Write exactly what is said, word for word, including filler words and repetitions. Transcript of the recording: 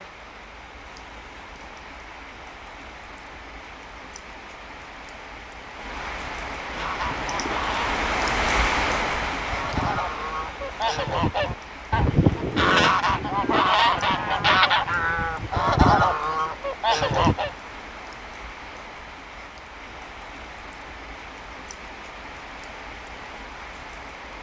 (no speech)